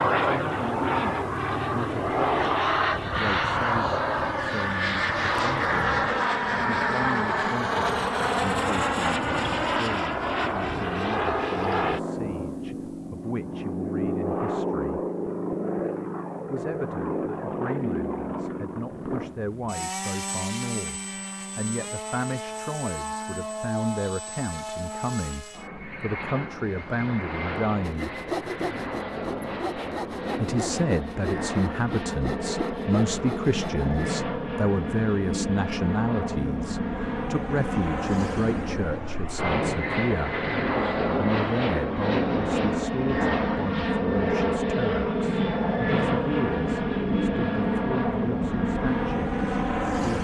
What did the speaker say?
It was evident that the Greenlanders had not pushed their way so far north, and yet the famished tribes would have found their account in coming, for the country abounded in game. It is said that its inhabitants, mostly Christians, though of various nationalities, took refuge in the great church of St. Sophia, and were there barbarously slaughtered by the ferocious Turks, and for years stood the 3 colossal statues